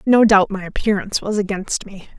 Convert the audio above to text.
No doubt my appearance was against me,